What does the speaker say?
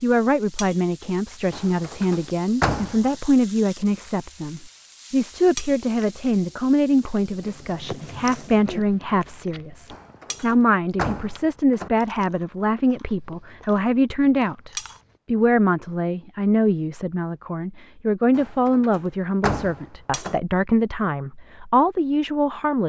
"You are right," replied Manicamp, stretching out his hand again, "and from that point of view I can accept them." These two appeared to have attained the culminating point of a discussion, half bantering, half serious. "Now mind, if you persist in this bad habit of laughing at people, I will have you turned out." "Beware, Montalais, I know you," said Malicorne. "You are going to fall in love with your humble servant." That darkened the time. All the usual harmless